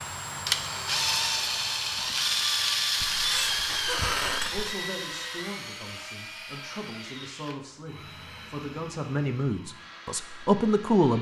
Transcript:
Also very strong dancing and troubles in the soul of sleep, for the gods have many moods. Up in the cooler